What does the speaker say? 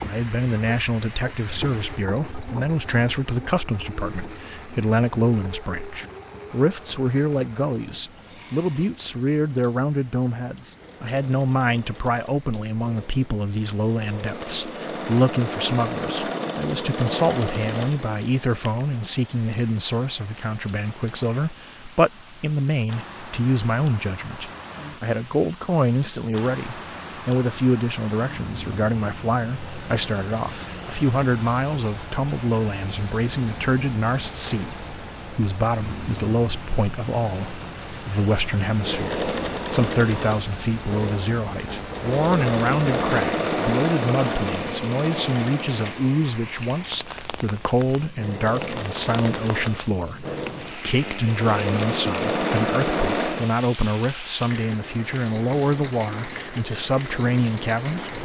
I had been in the National Detective Service Bureau, and then was transferred to the Customs Department, Atlantic Lowlands branch. Rifts were here like gullies. Little buttes reared their rounded dome heads. I had no mind to pry openly among the people of these lowland depths, looking for smugglers. I was to consult with Hanley by etherphone in seeking the hidden source of the contraband quicksilver, but, in the main, to use my own judgment. I had a gold coin instantly ready, and with a few additional directions regarding my flyer, I started off. A few 100 miles of tumbled lowlands embracing the turgid Narsed Sea, whose bottom is the lowest point of all of the Western Hemisphere, some 30,000 feet below the zero height. Worn and rounded crags, bloated mud plains, noisome reaches of ooze which once were the cold and dark and silent ocean floor, caked and drying in the sun. An earthquake will not open a rift someday in the future and lower the water into subterranean caverns.